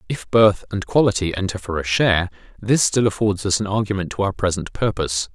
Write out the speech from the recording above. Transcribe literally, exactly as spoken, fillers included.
If birth and quality enter for a share, this still affords us an argument to our present purpose.